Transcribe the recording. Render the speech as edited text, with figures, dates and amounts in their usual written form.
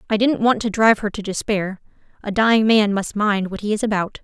I didn't want to drive her to despair. A dying man must mind what he is about.